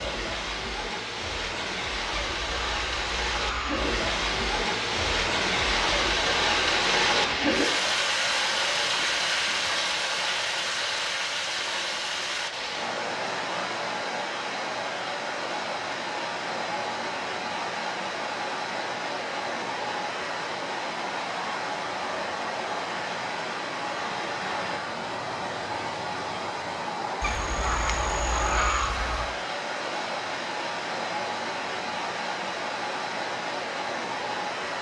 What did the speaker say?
(no speech)